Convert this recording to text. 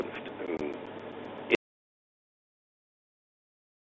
(no speech)